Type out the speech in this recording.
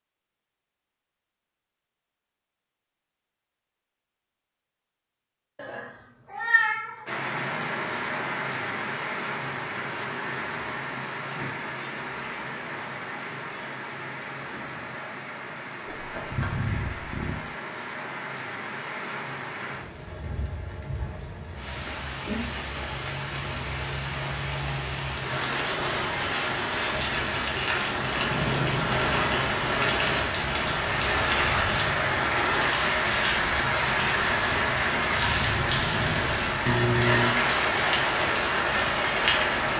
(no speech)